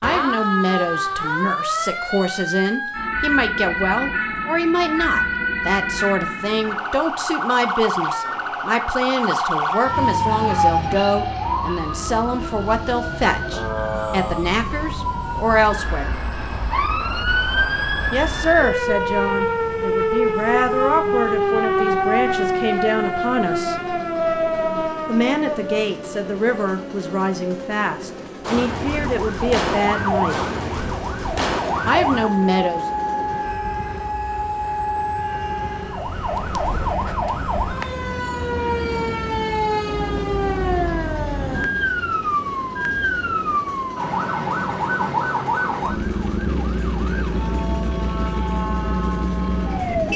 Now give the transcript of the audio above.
I've no meadows to nurse sick horses in. He might get well, or he might not. That sort of thing don't suit my business. My plan is to work 'em as long as they'll go, and then sell 'em for what they'll fetch, at the knackers or elsewhere." "Yes, sir," said John. "It would be rather awkward if one of these branches came down upon us." The man at the gate said the river was rising fast, and he feared it would be a bad night. "I've no meadows."